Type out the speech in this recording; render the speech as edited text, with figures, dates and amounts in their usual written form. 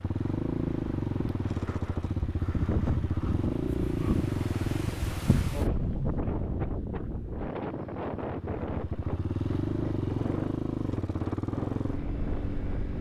(no speech)